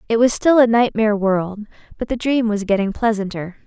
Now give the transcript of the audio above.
It was still a nightmare world, but the dream was getting pleasanter.